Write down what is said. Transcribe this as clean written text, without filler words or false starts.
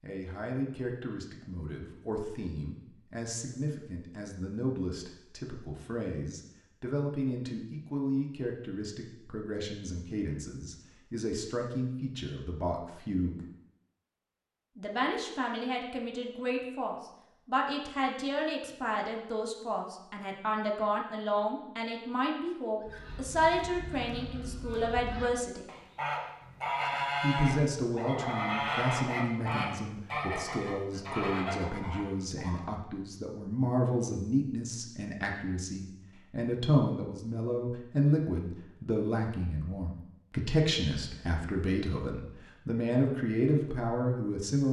a highly characteristic motive or theme, as significant as the noblest typical phrase, developing into equally characteristic progressions and cadences, is a striking feature of the Bach fugue. The banished family had committed great faults, but it had dearly expiated those faults and had undergone a long, and it might be hoped, a salutary training in the school of adversity. He possessed a well-trained, fascinating mechanism with scales, chords, arpeggios, and octaves that were marvels of neatness and accuracy, and a tone that was mellow and liquid, though lacking in warmth. Protectionist after Beethoven, the man of creative power who assimilated